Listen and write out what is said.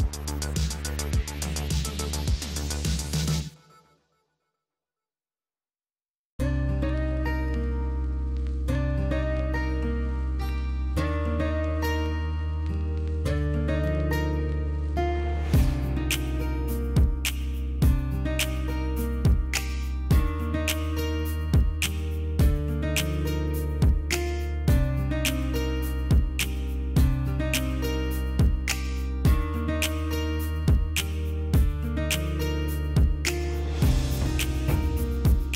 (no speech)